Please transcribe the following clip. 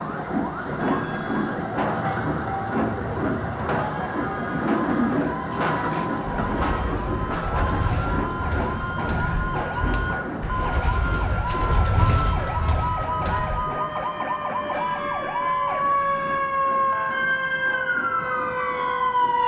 (no speech)